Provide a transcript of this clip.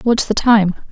What's the time?